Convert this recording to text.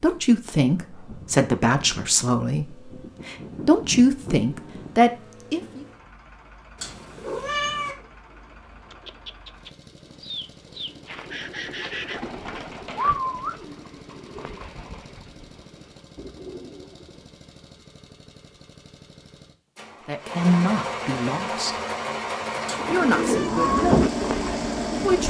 "Don't you think," said the bachelor slowly, "don't you think that if you..." that cannot be lost? You're not so good, no. Which